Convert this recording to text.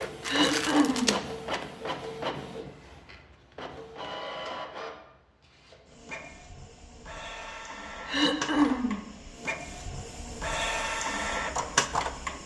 (no speech)